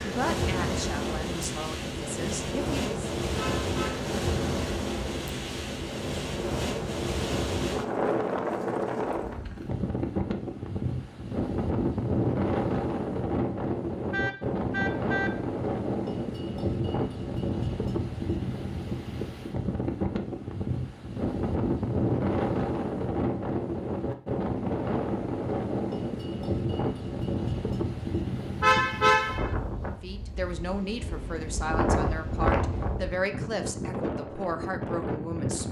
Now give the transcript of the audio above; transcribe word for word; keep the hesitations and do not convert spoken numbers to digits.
But add shallow and slow pieces, if There was no need for further silence on their part. The very cliffs echoed the poor, heartbroken woman's